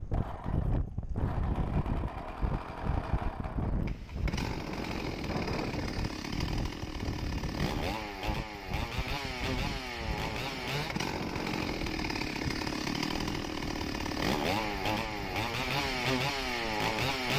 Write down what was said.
(no speech)